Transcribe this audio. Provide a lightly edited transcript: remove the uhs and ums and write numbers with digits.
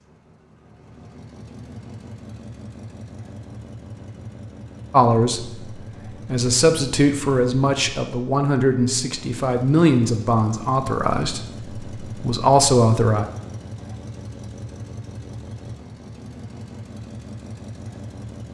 as a substitute for as much of the 165 million of bonds authorized was also authorized.